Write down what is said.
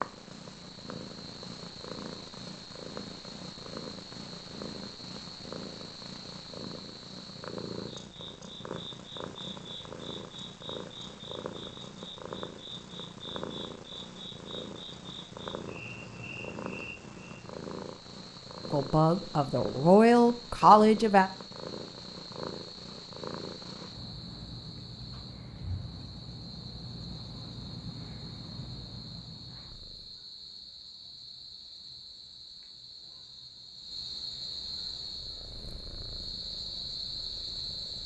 Bug of the Royal College of